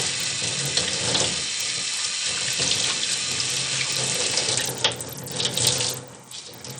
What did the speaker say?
(no speech)